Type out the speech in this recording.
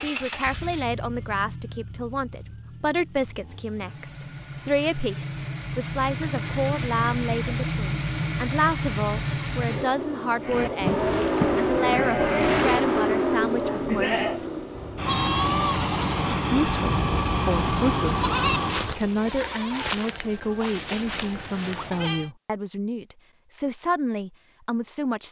These were carefully laid on the grass to keep till wanted. Buttered biscuits came next, 3 apiece, with slices of cold lamb laid in between, and last of all were a dozen hard-boiled eggs, and a layer of thick bread and butter sandwich with corned beef. Its usefulness or fruitlessness can neither add nor take away anything from this value. The bed was renewed so suddenly, and with so much